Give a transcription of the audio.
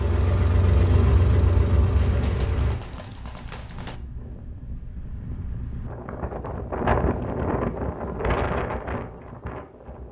(no speech)